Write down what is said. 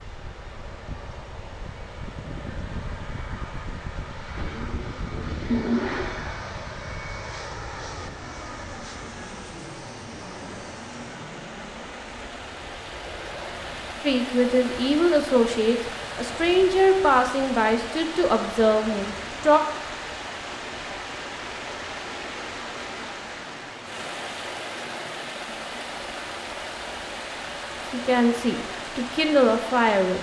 Street with his evil associates, a stranger passing by stood to observe him. Talk you can see, to kindle a fire with.